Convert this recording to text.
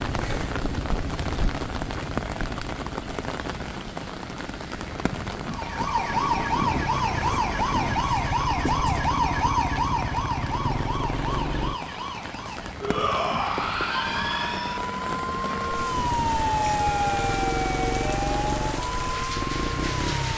(no speech)